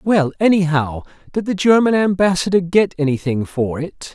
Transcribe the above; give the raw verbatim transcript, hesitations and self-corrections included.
Well, anyhow, did the German ambassador get anything for it?